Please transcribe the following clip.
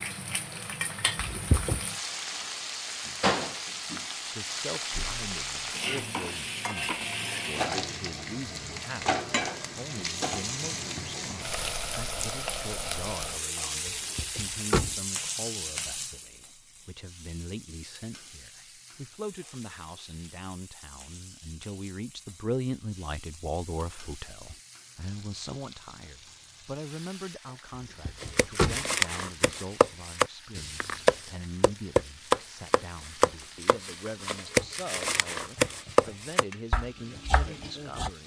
The self-kindness of fourth-grade students for which his reason happy only became most responsible. That little short jar over yonder contains some cholera bacilli, which have been lately sent here. We floated from the house and downtown until we reached the brilliantly lighted Waldorf Hotel. I was somewhat tired, but I remembered our contract to write down the results of our experience, and immediately sat down to the feet of the Reverend Mr. Suggs, however, prevented his making a further discovery.